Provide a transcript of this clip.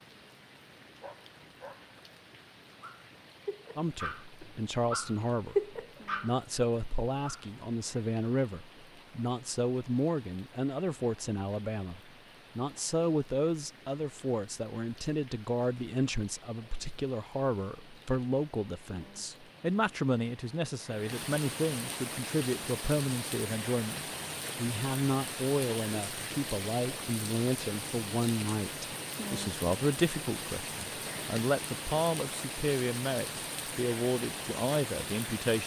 Sumter in Charleston Harbor. Not so with Pulaski on the Savannah River. Not so with Morgan and other forts in Alabama. Not so with those other forts that were intended to guard the entrance of a particular harbor for local defense. In matrimony, it is necessary that many things should contribute to a permanency of enjoyment. We have not oil enough to keep alight these lanterns for one night. This is rather a difficult question, and let the palm of superior merit be awarded to either the imputation